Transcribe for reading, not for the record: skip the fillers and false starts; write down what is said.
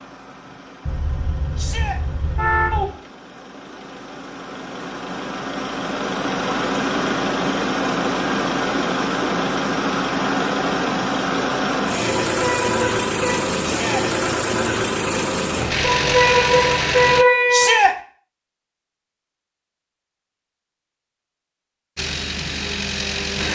Shit! Ow!